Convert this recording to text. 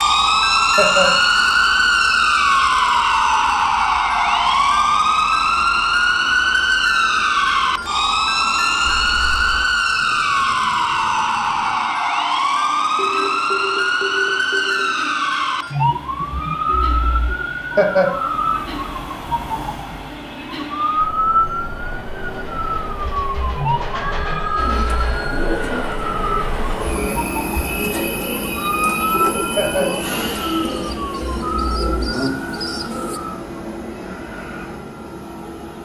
(no speech)